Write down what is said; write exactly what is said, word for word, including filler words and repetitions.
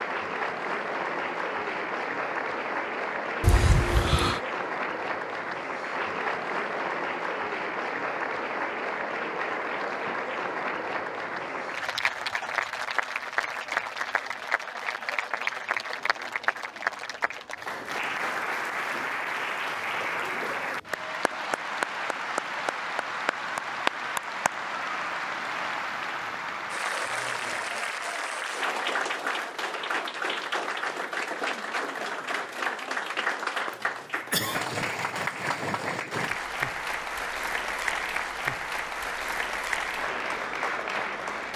(no speech)